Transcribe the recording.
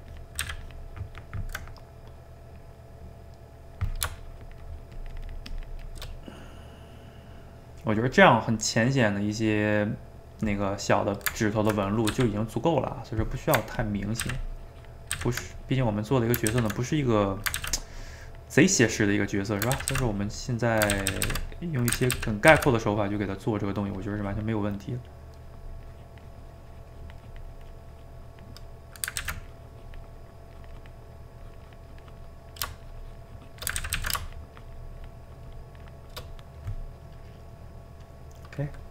我觉得这样很浅显的一些那个小的指头的纹路就已经足够了，所以说不需要太明显。不是，毕竟我们做的一个角色呢，不是一个贼写实的一个角色，是吧？所以说我们现在用一些很概括的手法就给它做这个东西，我觉得是完全没有问题的。